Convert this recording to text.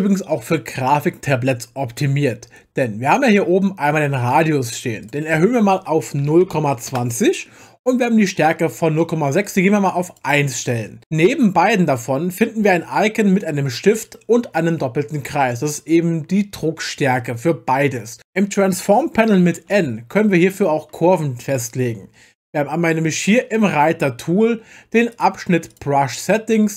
Übrigens auch für Grafiktablets optimiert. Denn wir haben ja hier oben einmal den Radius stehen. Den erhöhen wir mal auf 0,20 und wir haben die Stärke von 0,6, die gehen wir mal auf 1 stellen. Neben beiden davon finden wir ein Icon mit einem Stift und einem doppelten Kreis. Das ist eben die Druckstärke für beides. Im Transform Panel mit N können wir hierfür auch Kurven festlegen. Wir haben einmal nämlich hier im Reiter Tool den Abschnitt Brush Settings